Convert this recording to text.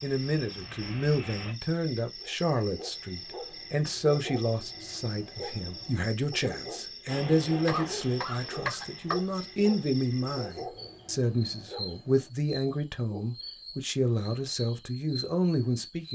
In a minute or two, Milvain turned up Charlotte Street, and so she lost sight of him. You had your chance, and as you let it slip, I trust that you will not envy me mine, said Mrs. Holt, with the angry tone which she allowed herself to use only when speaking